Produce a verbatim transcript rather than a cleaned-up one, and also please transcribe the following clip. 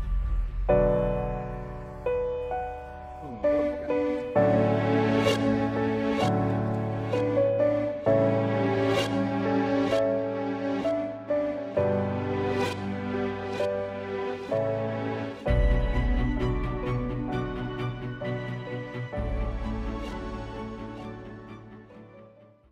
(no speech)